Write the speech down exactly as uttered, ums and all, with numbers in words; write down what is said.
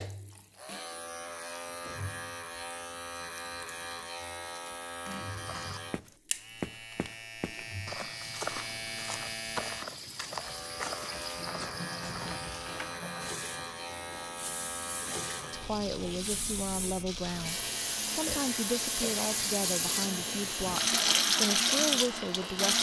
Quietly, as if he were on level ground. Sometimes he disappeared altogether behind a huge block, then a shrill whistle would direct